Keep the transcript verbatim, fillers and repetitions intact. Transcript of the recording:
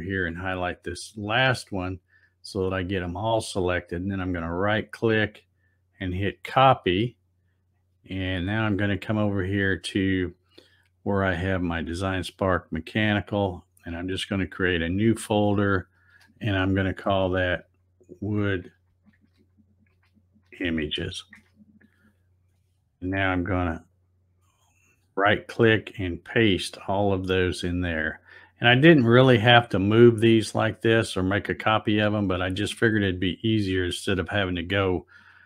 here and highlight this last one so that I get them all selected. And then I'm going to right click and hit copy. And now I'm going to come over here to where I have my Design Spark Mechanical, and I'm just going to create a new folder, and I'm going to call that Wood Images. And now I'm going to right click and paste all of those in there. And I didn't really have to move these like this or make a copy of them, but I just figured it'd be easier instead of having to go